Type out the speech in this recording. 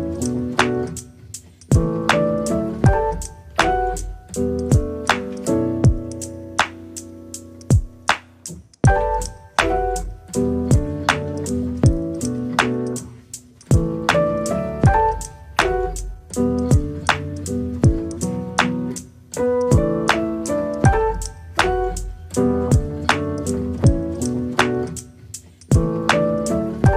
(no speech)